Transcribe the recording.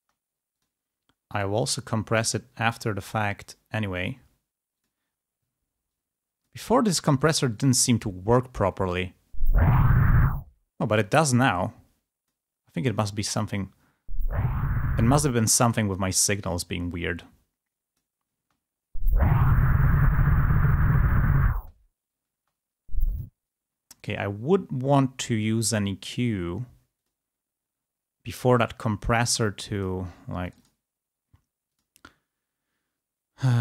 I will also compress it after the fact anyway. Before, this compressor didn't seem to work properly. Oh, but it does now. I think it must be something... It must have been something with my signals being weird. Okay, I would want to use an EQ before that compressor to, like...